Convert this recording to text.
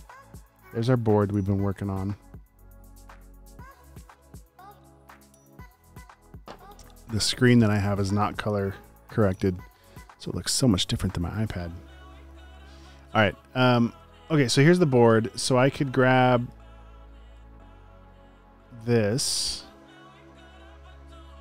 There's our board we've been working on. The screen that I have is not color corrected, so it looks so much different than my iPad. All right. Okay, so here's the board. So I could grab this.